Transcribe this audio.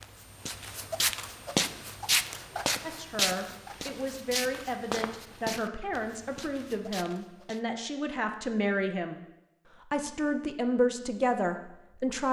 her, it was very evident that her parents approved of him and that she would have to marry him. I stirred the embers together and tried